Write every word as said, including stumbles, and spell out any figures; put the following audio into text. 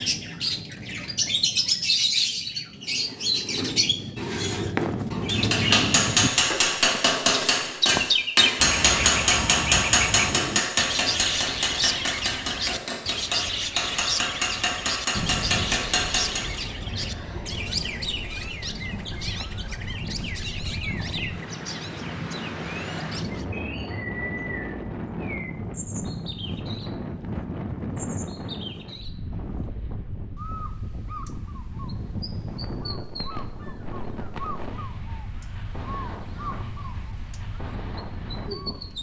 (no speech)